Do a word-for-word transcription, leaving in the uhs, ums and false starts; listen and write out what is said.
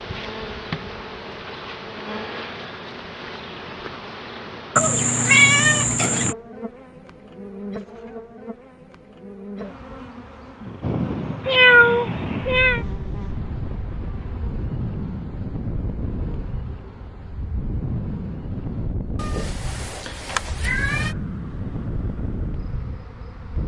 (no speech)